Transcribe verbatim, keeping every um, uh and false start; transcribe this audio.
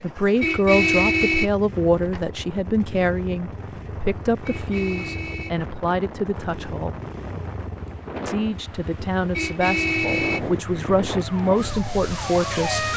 The brave girl dropped the pail of water that she had been carrying, picked up the fuse, and applied it to the touch hole. Siege to the town of Sebastopol, which was Russia's most important fortress,